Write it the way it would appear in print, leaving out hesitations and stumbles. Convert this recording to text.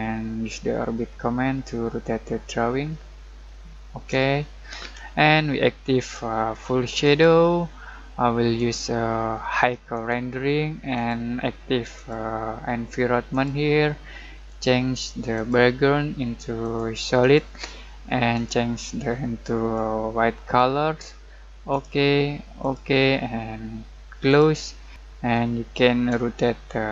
and use the orbit command to rotate the drawing. Okay, and we active full shadow. I will use high-cal rendering and active environment here. Change the background into solid and change into white colors. Okay, and close, and you can rotate